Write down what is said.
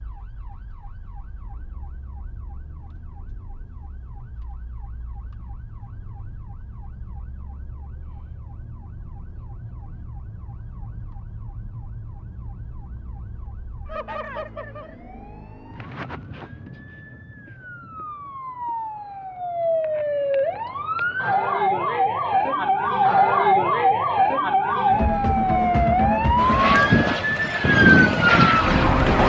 (no speech)